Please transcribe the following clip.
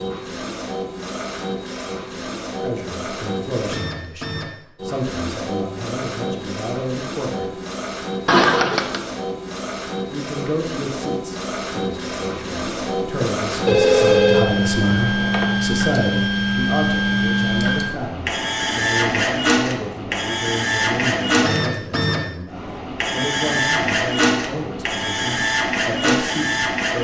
Oggi è ancora semplice. Saltare da una facilitare un corpo. You can go to your seats, Mr. Fisher. Turner dismissed Sally with a smile. Society, the object of which I never found, now resides languidly over the remainder of my residency in. What is one to say of the owner's position? A front seat,